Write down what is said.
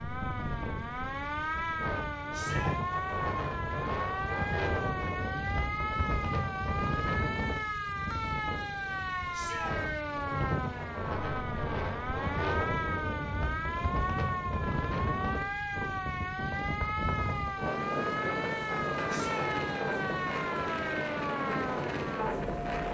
(no speech)